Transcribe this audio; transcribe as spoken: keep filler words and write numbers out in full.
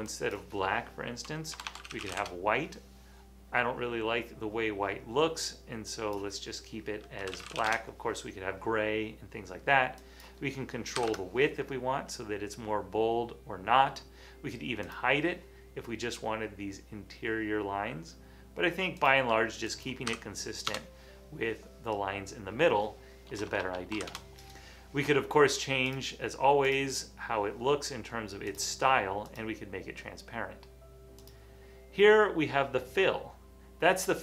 Instead of black, for instance, we could have white. I don't really like the way white looks, and so let's just keep it as black. Of course, we could have gray and things like that. We can control the width if we want so that it's more bold or not. We could even hide it if we just wanted these interior lines. But I think by and large, just keeping it consistent with the lines in the middle is a better idea. We could, of course, change, as always, how it looks in terms of its style, and we could make it transparent. Here we have the fill. That's the